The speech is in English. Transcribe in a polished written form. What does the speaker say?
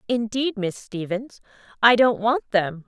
Indeed, Miss Stevens, I don't want them.